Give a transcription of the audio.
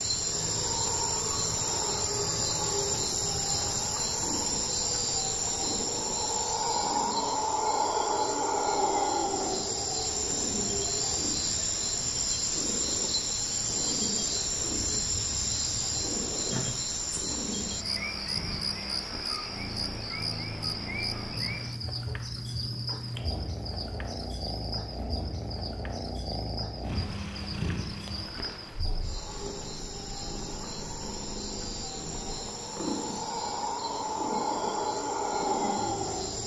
(no speech)